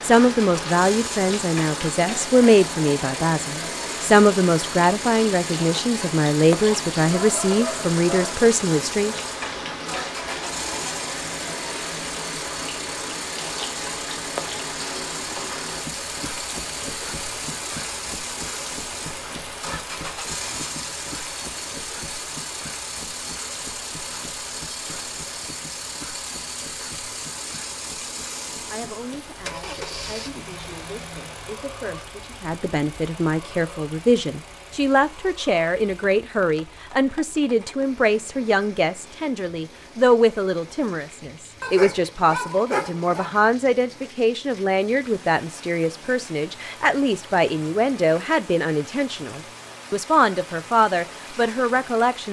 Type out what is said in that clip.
Some of the most valued friends I now possess were made for me by Basil. Some of the most gratifying recognitions of my labors which I have received from readers personally strange. I have only to add that the present edition of this book is the first which has had the benefit of my careful revision. She left her chair in a great hurry, and proceeded to embrace her young guest tenderly, though with a little timorousness. It was just possible that de Morbihan's identification of Lanyard with that mysterious personage, at least by innuendo, had been unintentional. She was fond of her father, but her recollection